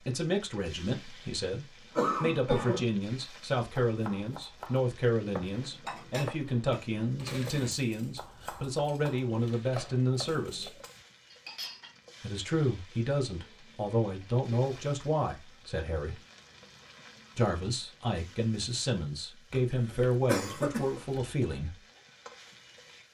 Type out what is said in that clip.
"It's a mixed regiment," he said, "made up of Virginians, South Carolinians, North Carolinians, and a few Kentuckians and Tennesseans, but it's already one of the best in the service." "It is true, he doesn't, although I don't know just why," said Harry. Jarvis, Ike, and Mrs. Simmons gave him farewells which were full of feeling.